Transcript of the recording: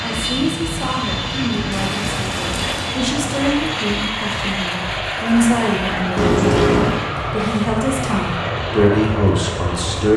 As soon as he saw her, he knew what was happening, and she stood at her feet and questioned him. Anxiety had made him, but he held his tongue. Dirty host on stir